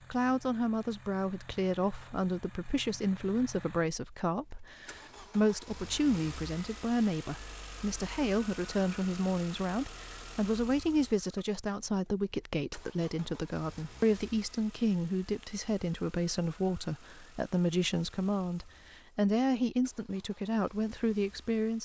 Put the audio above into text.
Clouds on her mother's brow had cleared off under the propitious influence of a brace of carp, most opportunely presented by a neighbour. Mr. Hale had returned from his morning's round, and was awaiting his visitor just outside the wicket gate that led into the garden. The story of the Eastern king who dipped his head into a basin of water at the magician's command, and ere he instantly took it out went through the experience